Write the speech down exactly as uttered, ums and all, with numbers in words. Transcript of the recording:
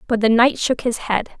But the knight shook his head.